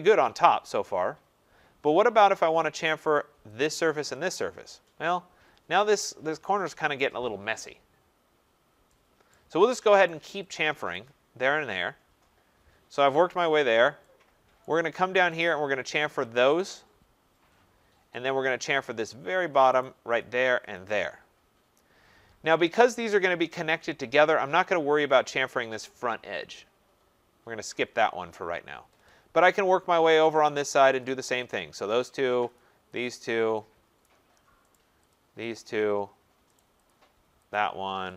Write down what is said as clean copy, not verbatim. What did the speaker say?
good on top so far. But what about if I want to chamfer this surface and this surface? Well, now this corner is kind of getting a little messy. So we'll just go ahead and keep chamfering there and there. So I've worked my way there. We're going to come down here and we're going to chamfer those. And then we're going to chamfer this very bottom right there and there. Now because these are going to be connected together, I'm not going to worry about chamfering this front edge. We're going to skip that one for right now. But I can work my way over on this side and do the same thing. So those two, these two, that one,